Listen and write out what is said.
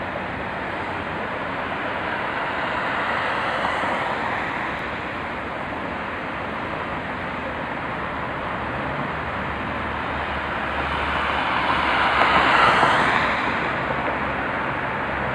(no speech)